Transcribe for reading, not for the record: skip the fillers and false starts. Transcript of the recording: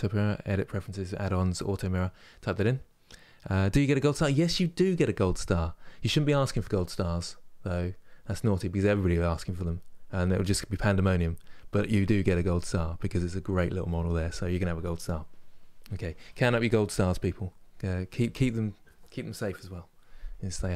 Mirror, edit preferences, add-ons, auto mirror. Type that in. Do you get a gold star? Yes, you do get a gold star. You shouldn't be asking for gold stars, though. That's naughty because everybody is asking for them, and it will just be pandemonium. But you do get a gold star because it's a great little model there, so you can have a gold star. Okay, count up your gold stars, people. Keep them safe as well.